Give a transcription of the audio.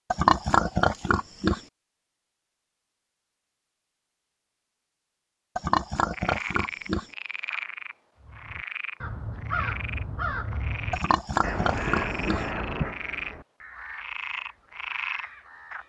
(no speech)